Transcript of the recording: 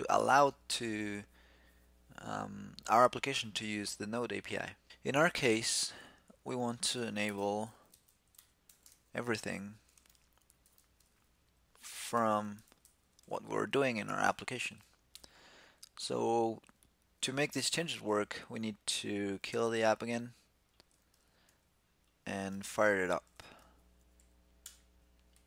allowed to our application to use the Node API. In our case, we want to enable everything from what we're doing in our application. So to make these changes work, we need to kill the app again and fire it up.